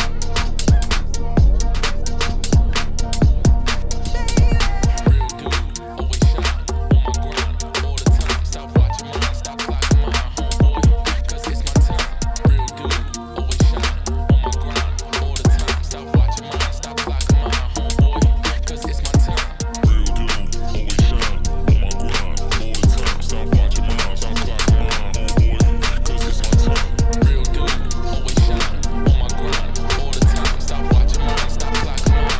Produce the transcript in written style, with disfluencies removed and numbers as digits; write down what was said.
(no speech)